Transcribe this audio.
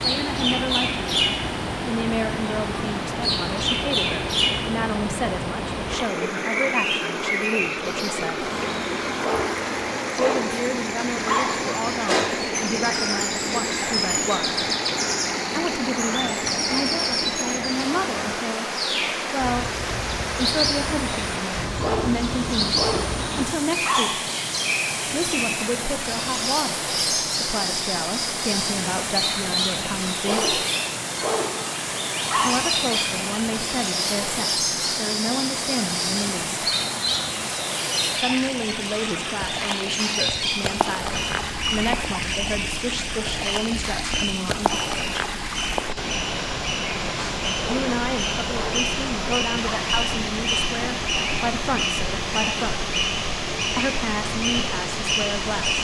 Diana had never liked her, and the American girl became her stepmother, she hated her, and not only said as much, but showed in her every action that she believed what she said. William Beard and Gunnar Beard were all gone, and he recognized at once who that was. I want to give it away, and I don't want to tell you than my mother until, well, until the hesitated a moment, and then continued, until next week. Lucy wants a big pitcher of hot water, replied Estrella, dancing about just beyond Aunt Connie's feet. However closely one may study the fair sex, there is no understanding them in the least. Suddenly Lincoln laid his clap on Lucy's wrist to command silence, and the next moment they heard the swish-swish of a woman's dress coming along the stage. You and I and a couple of policemen will go down to that house in Geneva Square? By the front, sir, by the front. Let her pass and we pass the square of glass.